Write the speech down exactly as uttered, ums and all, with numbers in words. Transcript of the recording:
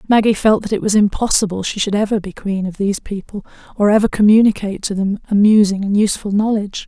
Maggie felt that it was impossible she should ever be queen of these people, or ever communicate to them amusing and useful knowledge.